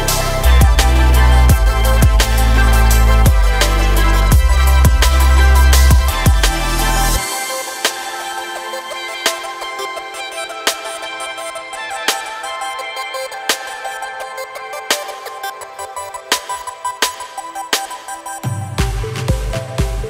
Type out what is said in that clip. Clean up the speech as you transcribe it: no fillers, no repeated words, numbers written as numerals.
(no speech)